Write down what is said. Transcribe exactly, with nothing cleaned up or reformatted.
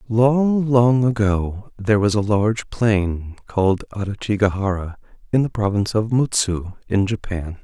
Long, long ago, there was a large plain called Adachigahara in the province of Mutsu in Japan.